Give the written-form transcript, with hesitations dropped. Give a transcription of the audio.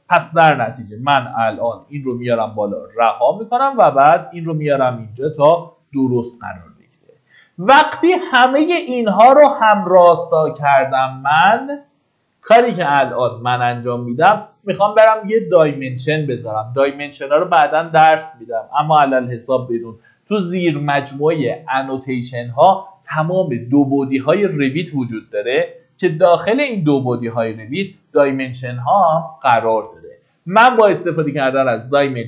پس در نتیجه من الان این رو میارم بالا رها میکنم و بعد این رو میارم اینجا تا درست قرار بگیره. وقتی همه اینها رو هم راستا کردم، من کاری که الان من انجام میدم میخوام برم یه دایمنشن بذارم. دایمنشن ها رو بعدا درس میدم، اما علل حساب بدون تو زیر مجموعه انوتیشن ها تمام دو بعدی های رویت وجود داره که داخل این دو بعدی های رویت دایمنشن ها قرار داره. من با استفاده کردن از دایمنشن